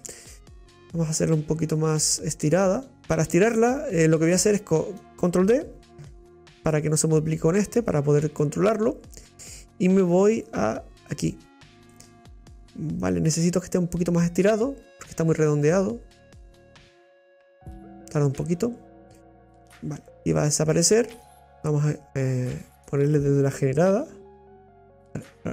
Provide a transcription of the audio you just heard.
Vamos a hacerla un poquito más estirada. Para estirarla, lo que voy a hacer es control D, para que no se multiplique con este, para poder controlarlo. Y me voy a aquí. Vale, necesito que esté un poquito más estirado, porque está muy redondeado. Tarda un poquito. Vale, y va a desaparecer. Vamos a ponerle desde la generada.